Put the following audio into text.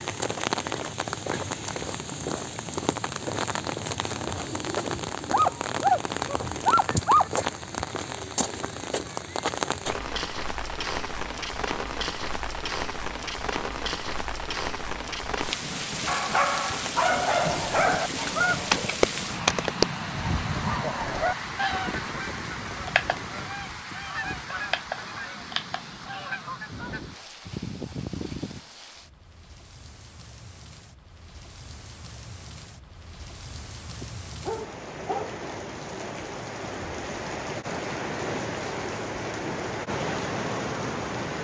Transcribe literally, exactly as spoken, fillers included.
(no speech)